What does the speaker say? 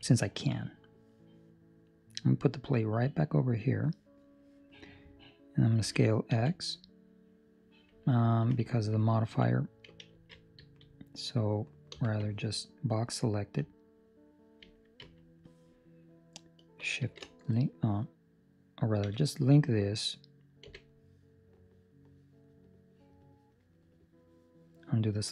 since I can. I'm going to put the plate right back over here. And I'm going to scale X because of the modifier. So rather just box selected. Shift link, or rather just link this. Undo the